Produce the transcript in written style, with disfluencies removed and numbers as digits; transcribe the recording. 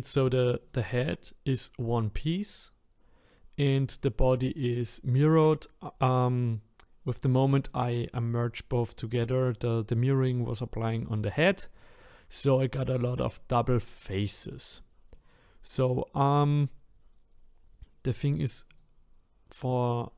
So the head is one piece and the body is mirrored. With the moment I merged both together, the mirroring was applying on the head. So I got a lot of double faces. So the thing is, for